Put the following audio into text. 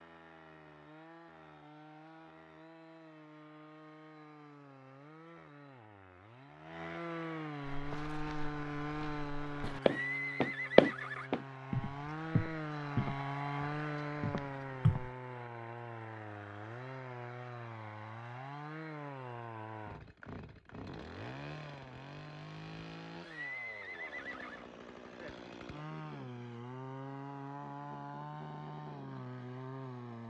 (no speech)